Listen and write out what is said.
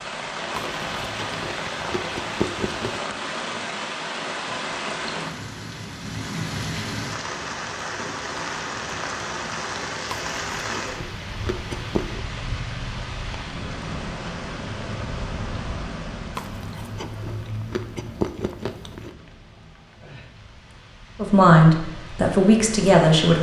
Of mind that for weeks together she would